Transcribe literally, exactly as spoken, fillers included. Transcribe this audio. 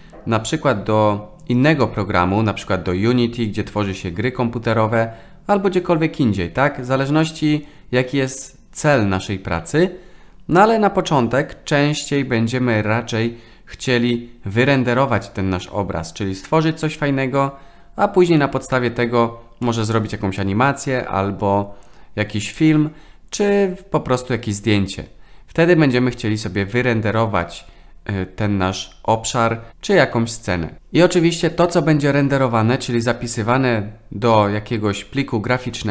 na przykład do innego programu, na przykład do Unity, gdzie tworzy się gry komputerowe, albo gdziekolwiek indziej, tak? W zależności jaki jest cel naszej pracy. No ale na początek częściej będziemy raczej chcieli wyrenderować ten nasz obraz, czyli stworzyć coś fajnego, a później na podstawie tego może zrobić jakąś animację albo jakiś film, czy po prostu jakieś zdjęcie. Wtedy będziemy chcieli sobie wyrenderować ten nasz obszar, czy jakąś scenę. I oczywiście to, co będzie renderowane, czyli zapisywane do jakiegoś pliku graficznego,